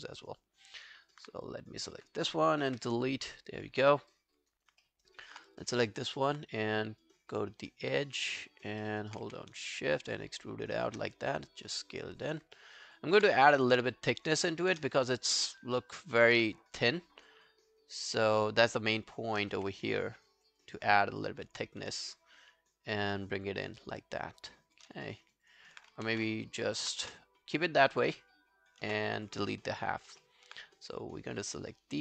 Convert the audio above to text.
as well. So let me select this one and delete. There we go. Let's select this one and go to the edge and hold down shift and extrude it out like that. Just scale it in. I'm going to add a little bit thickness into it because it's look very thin. So that's the main point over here, to add a little bit thickness and bring it in like that. Okay, or maybe just keep it that way and delete the half. So we're going to select these.